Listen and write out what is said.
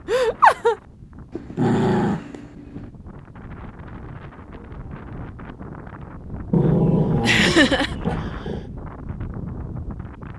(no speech)